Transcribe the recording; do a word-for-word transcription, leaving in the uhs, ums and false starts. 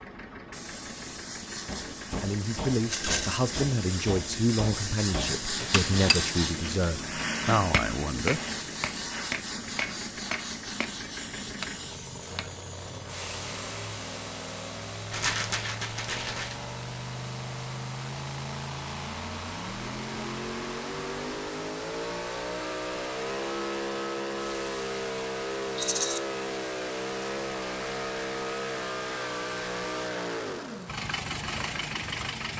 And in his belief, the husband had enjoyed too long a companionship he had never truly deserved. Now I wonder...